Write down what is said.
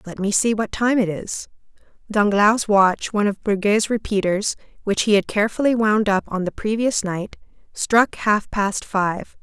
Let me see what time it is. Danglars watched one of Breguet's repeaters, which he had carefully wound up on the previous night, struck 5:30.